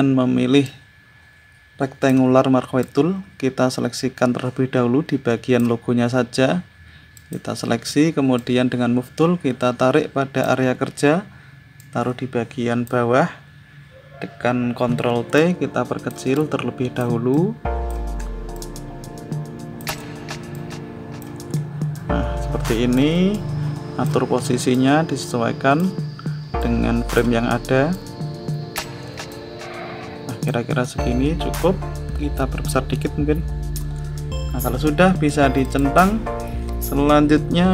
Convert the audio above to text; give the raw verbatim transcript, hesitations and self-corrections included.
memilih rectangular mark white tool, kita seleksikan terlebih dahulu di bagian logonya saja. Kita seleksi, kemudian dengan move tool kita tarik pada area kerja, taruh di bagian bawah, tekan Ctrl T, kita perkecil terlebih dahulu. Nah, seperti ini. Atur posisinya disesuaikan dengan frame yang ada. Nah, kira-kira segini cukup. Kita perbesar dikit mungkin. Nah, kalau sudah bisa dicentang. Selanjutnya